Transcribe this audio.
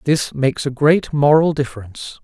This makes a great moral difference.